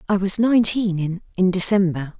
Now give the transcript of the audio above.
I was 19 in December.